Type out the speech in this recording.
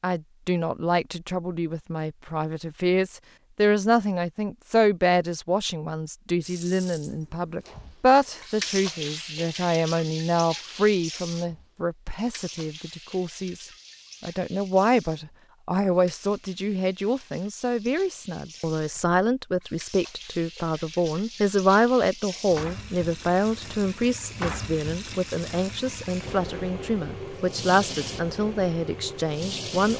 I do not like to trouble you with my private affairs. There is nothing I think so bad as washing one's dirty linen in public. But the truth is that I am only now free from the rapacity of the de Courcys. I don't know why, but I always thought that you had your things so very snug. Although silent with respect to Father Vaughan, his arrival at the Hall never failed to impress Miss Vernon with an anxious and fluttering tremor, which lasted until they had exchanged one